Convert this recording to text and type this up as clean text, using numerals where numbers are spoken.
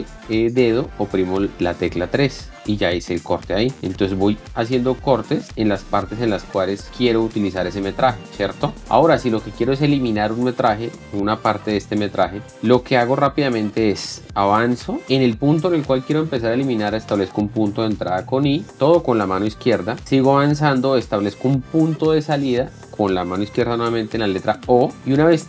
dedo oprimo la tecla 3 y ya hice el corte ahí. Entonces voy haciendo cortes en las partes en las cuales quiero utilizar ese metraje, ¿cierto? Ahora, si lo que quiero es eliminar un metraje, una parte de este metraje, lo que hago rápidamente es avanzo en el punto en el cual quiero empezar a eliminar, establezco un punto de entrada con I, todo con la mano izquierda, sigo avanzando, establezco un punto de salida con la mano izquierda nuevamente en la letra O, y una vez